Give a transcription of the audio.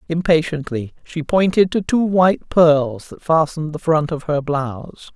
Impatiently, she pointed to 2 white pearls that fastened the front of her blouse.